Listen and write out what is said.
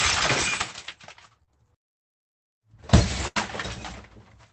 (no speech)